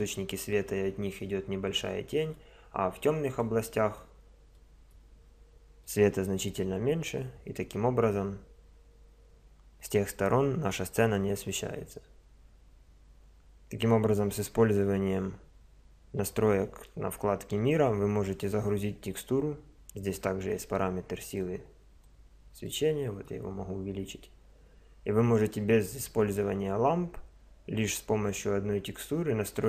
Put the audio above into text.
источники света, и от них идет небольшая тень, а в темных областях света значительно меньше, и таким образом с тех сторон наша сцена не освещается. Таким образом, с использованием настроек на вкладке мира вы можете загрузить текстуру. Здесь также есть параметр силы свечения, вот я его могу увеличить. И вы можете без использования ламп, лишь с помощью одной текстуры настроить